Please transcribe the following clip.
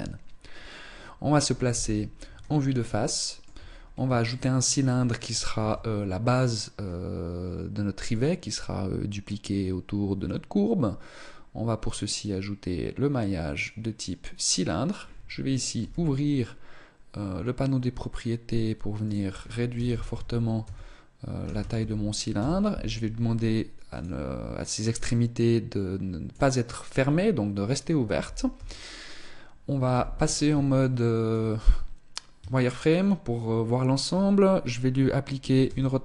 On va se placer en vue de face. On va ajouter un cylindre qui sera la base de notre rivet, qui sera dupliqué autour de notre courbe. On va pour ceci ajouter le maillage de type cylindre. Je vais ici ouvrir le panneau des propriétés pour venir réduire fortement la taille de mon cylindre. Je vais demander à ses extrémités de ne pas être fermées, donc de rester ouvertes. On va passer en mode wireframe pour voir l'ensemble. Je vais lui appliquer une rotation